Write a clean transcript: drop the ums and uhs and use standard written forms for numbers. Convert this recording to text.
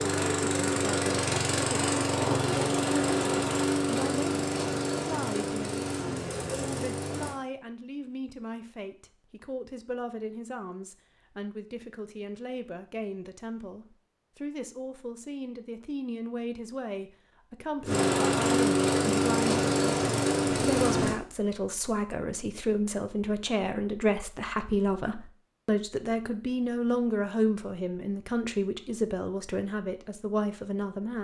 Fly and leave me to my fate. He caught his beloved in his arms, and with difficulty and labour gained the temple. Through this awful scene did the Athenian wade his way, accompanied by There was perhaps a little swagger as he threw himself into a chair and addressed the happy lover, acknowledged that there could be no longer a home for him in the country which Isabel was to inhabit as the wife of another man.